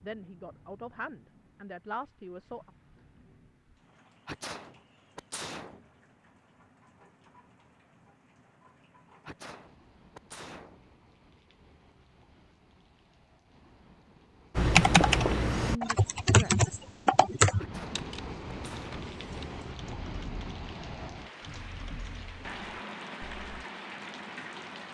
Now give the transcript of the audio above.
Then he got out of hand, and at last he was so...